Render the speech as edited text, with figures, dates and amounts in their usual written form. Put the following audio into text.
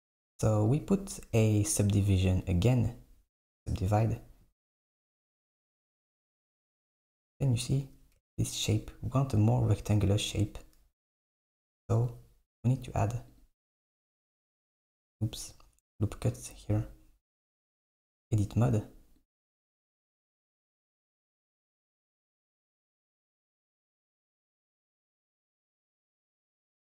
So we put a subdivision again, subdivide. Then you see this shape, we want a more rectangular shape. So we need to add, loop cuts here, edit mode.